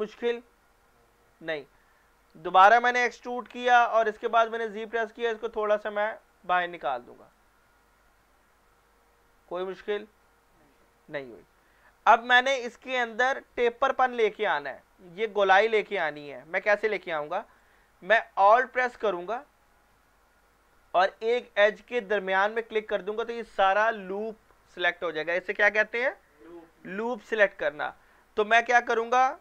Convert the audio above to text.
मुश्किल नहीं। दोबारा मैंने एक्सट्रूड किया और इसके बाद मैंने जी प्रेस किया, इसको थोड़ा सा मैं बाहर निकाल दूंगा, कोई मुश्किल नहीं हुई। अब मैंने इसके अंदर टेपरपन लेके आना है, ये गोलाई लेके आनी है। मैं कैसे लेके आऊंगा, मैं ऑल्ट प्रेस करूंगा और एक एज के दरमियान में क्लिक कर दूंगा तो ये सारा लूप सिलेक्ट हो जाएगा। इसे क्या कहते हैं, लूप सिलेक्ट करना। तो मैं क्या करूंगा,